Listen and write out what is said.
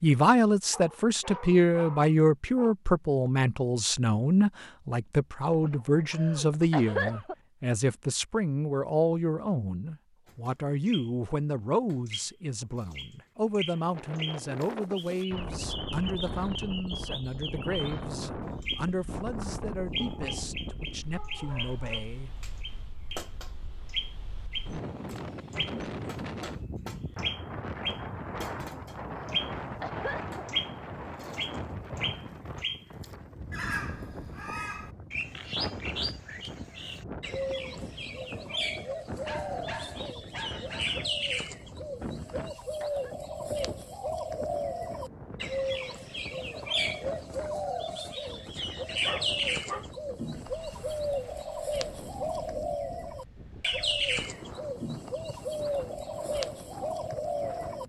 Ye violets that first appear by your pure purple mantles known, like the proud virgins of the year, as if the spring were all your own, what are you when the rose is blown? Over the mountains and over the waves, under the fountains and under the graves, under floods that are deepest which Neptune obey.